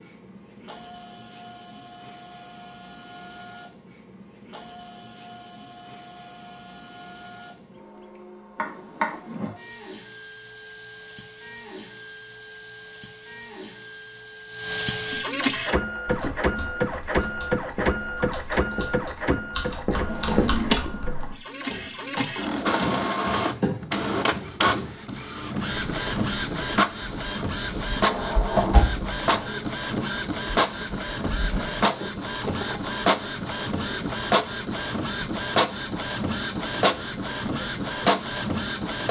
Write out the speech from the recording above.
(no speech)